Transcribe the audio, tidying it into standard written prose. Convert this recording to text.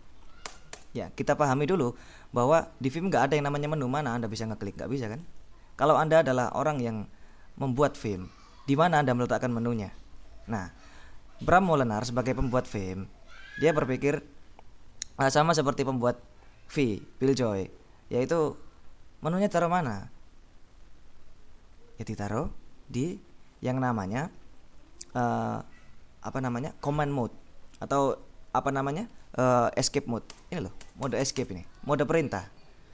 Ya, kita pahami dulu bahwa di Vim nggak ada yang namanya menu mana Anda bisa ngeklik, nggak bisa kan? Kalau Anda adalah orang yang membuat Vim, di mana Anda meletakkan menunya? Nah, Bram Molenaar sebagai pembuat Vim, dia berpikir sama seperti pembuat Bill Joy, yaitu menunya taruh mana? Ya ditaruh di yang namanya command mode atau escape mode. Ini loh, mode escape ini, mode perintah.